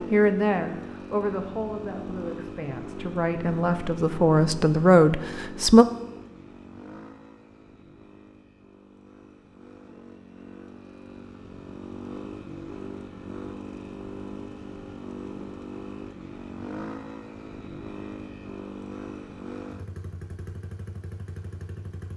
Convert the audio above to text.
Here and then, over the whole of that blue expanse, to right and left of the forest and the road, smoke